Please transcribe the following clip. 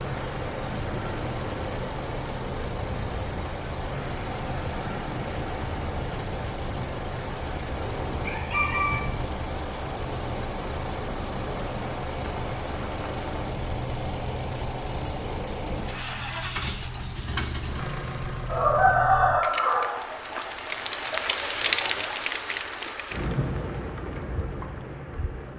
(no speech)